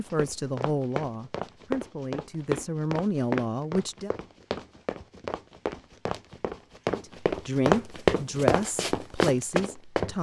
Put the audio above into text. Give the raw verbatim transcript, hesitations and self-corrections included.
refers to the whole law, principally to the ceremonial law, which dealt drink, dress, places,